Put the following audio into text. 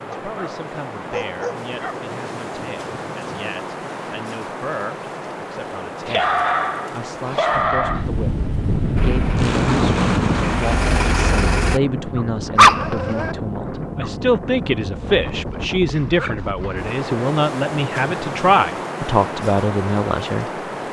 It's probably some kind of a bear, and yet it has no tail, as yet, and no fur, except on its head. I slashed the horse with the whip, gave him a walk lay between us and the quivering tumult. I still think it is a fish, but she is indifferent about what it is and will not let me have it to try. We talked about it in their leisure.